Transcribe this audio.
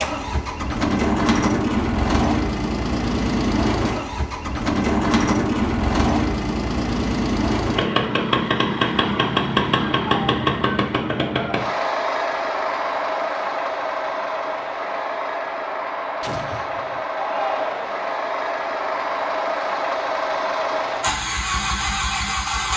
(no speech)